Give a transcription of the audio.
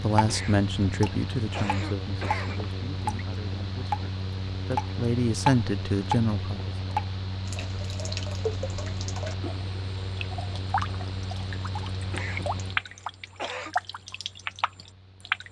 The last mentioned tribute to the charms of Mrs. Silverfield being uttered and whispered. That lady assented to the general proposition.